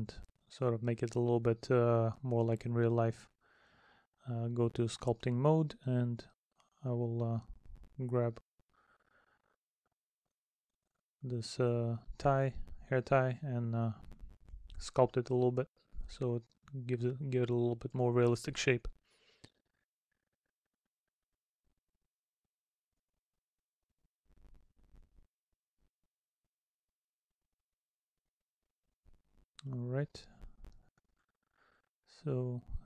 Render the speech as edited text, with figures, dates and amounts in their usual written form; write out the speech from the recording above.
sort of make it a little bit more like in real life. Go to sculpting mode, and I will grab this hair tie, and sculpt it a little bit so it give it a little bit more realistic shape. All right, so